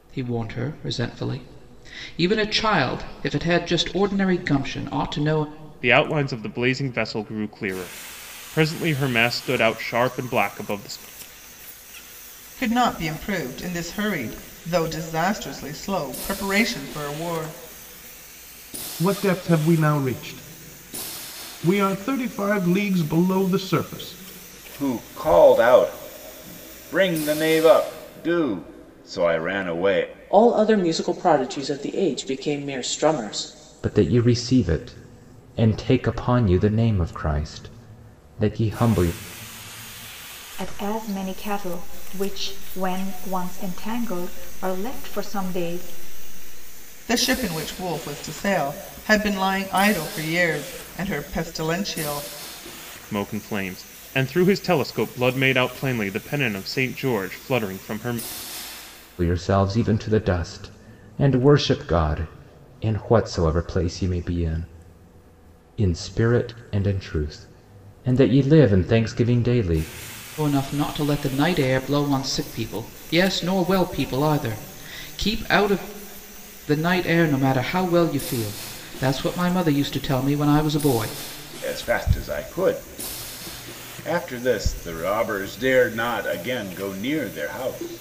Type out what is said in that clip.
he warned her resentfully. "Even a child, if it had just ordinary gumption, ought to know—" The outlines of the blazing vessel grew clearer. Presently her mast stood out sharp and black above the sky. Could not be improved in this hurried, though disastrously slow, preparation for a war. What depth have we now reached? We are 35 leagues below the surface. Who called out, "Bring the knave up, do!" So I ran away. All other musical prodigies of the age became mere strummers. But that ye receive it, and take upon you the name of Christ, that ye humble you. At as many cattle, which, when once entangled, are left for some days. The ship in which Wolfe was to sail had been lying idle for years, and her pestilential smoke and flames, and through his telescope Blood made out plainly the pennon of St. George fluttering from her. Yourselves even to the dust, and worship God, in whatsoever place ye may be in spirit and in truth, and that ye live in thanksgiving daily. Enough not to let the night air blow on sick people, yes, nor well people either. Keep out of the night air no matter how well you feel. That's what my mother used to tell me when I was a boy. As fast as I could. After this, the robbers dared not again go near their house.